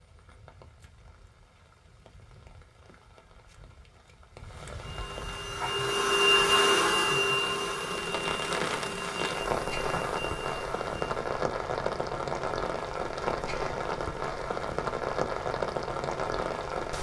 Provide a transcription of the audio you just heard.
(no speech)